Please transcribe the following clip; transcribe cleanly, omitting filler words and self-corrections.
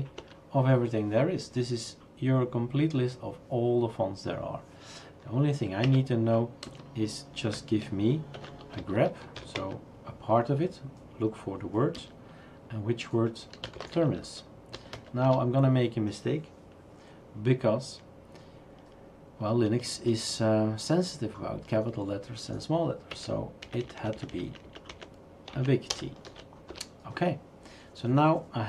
of everything there is. This is your complete list of all the fonts there are. The only thing I need to know is just give me a grep, so a part of it, look for the words, and which words terminus. Now I'm gonna make a mistake because, well, Linux is sensitive about capital letters and small letters, so it had to be a big T. Okay, so now I